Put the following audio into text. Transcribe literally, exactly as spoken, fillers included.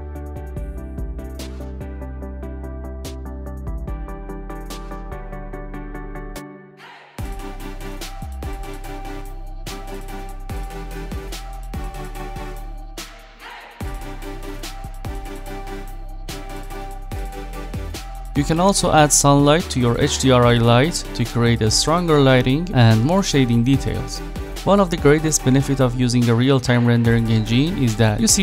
You can also add sunlight to your H D R I light to create a stronger lighting and more shading details. One of the greatest benefits of using a real-time rendering engine is that you see